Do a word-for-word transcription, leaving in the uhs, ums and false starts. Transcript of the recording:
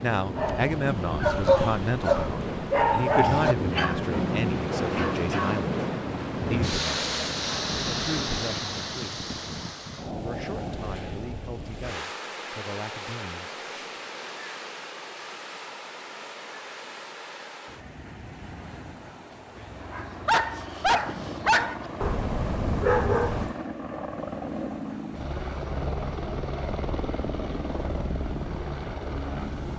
Now Agamemnon was a continental commander. He could not have been master of any except the adjacent islands. These were navigable, but through the possession of a fleet. For a short time the league held together, till the Lacedaemonians